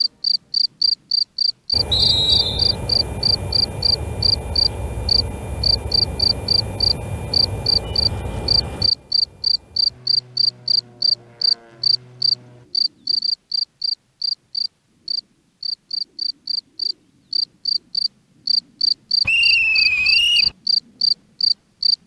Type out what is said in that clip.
(no speech)